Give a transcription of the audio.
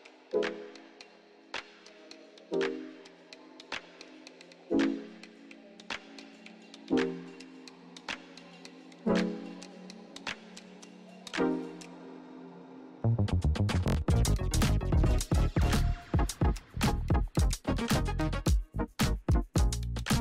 (no speech)